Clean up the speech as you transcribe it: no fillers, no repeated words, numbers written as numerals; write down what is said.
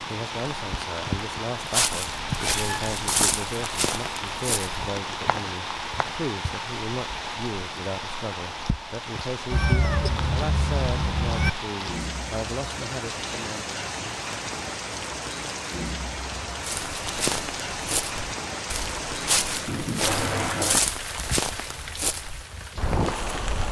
He has one sensor, and this last battle, with the encounter's resources much inferior to those of the enemy, proves that he will not yield without a struggle. But in case he do, alas sir, I have lost the habit of commanding.